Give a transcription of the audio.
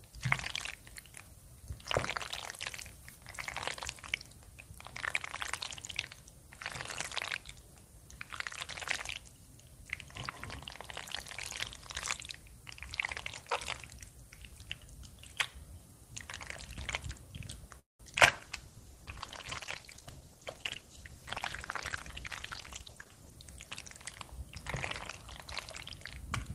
(no speech)